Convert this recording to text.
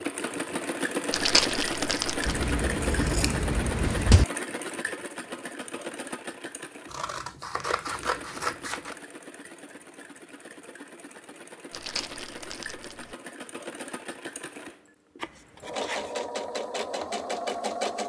(no speech)